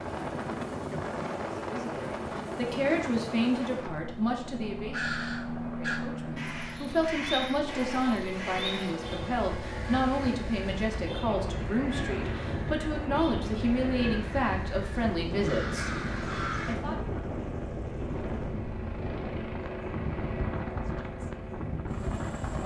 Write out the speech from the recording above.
The carriage was fain to depart, much to the abasement of the great coachman, who felt himself much dishonored in finding he was compelled not only to pay majestic calls to Broome Street, but to acknowledge the humiliating fact of friendly visits.